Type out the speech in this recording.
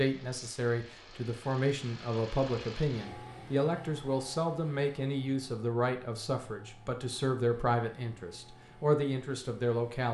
debate necessary to the formation of a public opinion. The electors will seldom make any use of the right of suffrage, but to serve their private interest, or the interest of their locality.